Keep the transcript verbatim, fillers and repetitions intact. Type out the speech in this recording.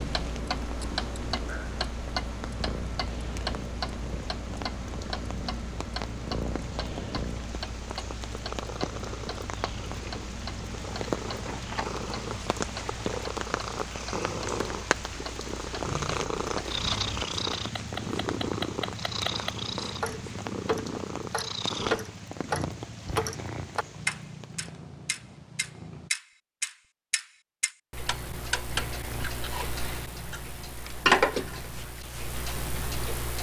(no speech)